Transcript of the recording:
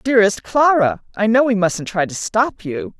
Dearest Clara, I know we mustn't try to stop you,